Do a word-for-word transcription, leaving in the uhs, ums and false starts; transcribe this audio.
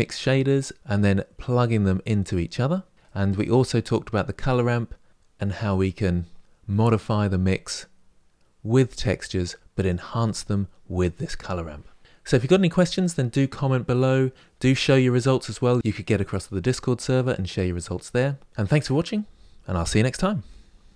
mix shaders and then plugging them into each other. And we also talked about the color ramp and how we can modify the mix with textures but enhance them with this color ramp. So if you've got any questions, then do comment below. Do show your results as well. You could get across to the Discord server and share your results there. And thanks for watching, and I'll see you next time.